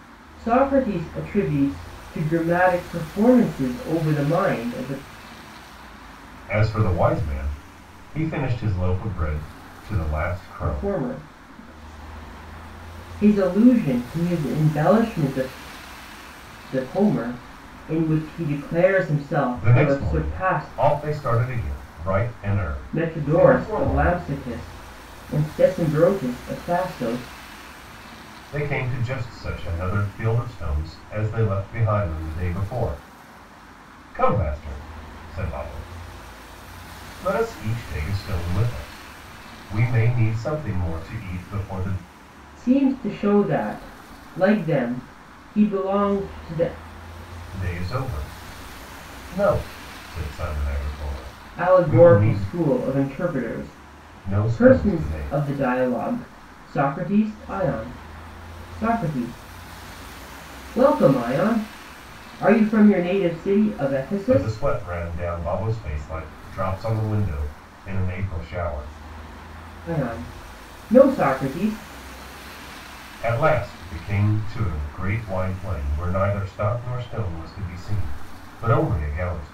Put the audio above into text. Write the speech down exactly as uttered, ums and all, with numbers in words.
Socrates attributes to dramatic performances over the mind of the... As for the wise man, he finished his loaf of bread to the last crumb. Performer. His allusion to his embellishment of the Homer, in which he declares himself to have surpassed... Off they started again, bright and early. Metrodorus of Lampsacus and Stesimbrotus of Thasos. They came to just such another field of stones as they left behind them the day before. Come, master, said Apollo. Let us each take a stone with us. We may need something more to eat before the... Seems to show that, like them, he belonged to the... The day is over. No, said Simon Agricola. Allegorical school of interpreters. No persons of the dialogue. Socrates, Ion. Socrates. Welcome, Ion. Are you from your native city of Ephesus? But the sweat ran down Babo's face like drops on the window in an April shower. Ion. No, Socrates. At last we came to a great wide plain where neither stock nor stone was to be seen, but only a gallant